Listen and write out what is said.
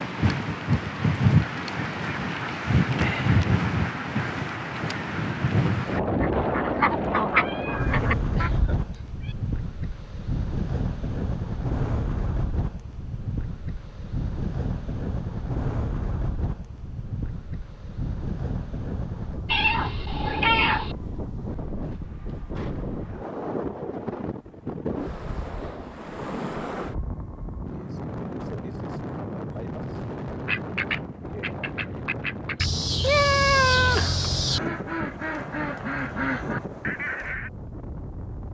(no speech)